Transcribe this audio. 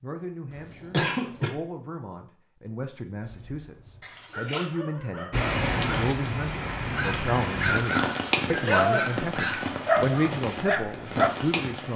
Northern New Hampshire, the whole of Vermont, and western Massachusetts had no human tenants, roving hunters, or prowling guerrillas, picking on and pecking. When regional Tipple, such brutally strong